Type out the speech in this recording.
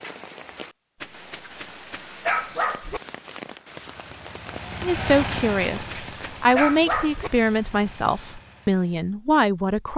He is so curious. I will make the experiment myself. Million. Why, what a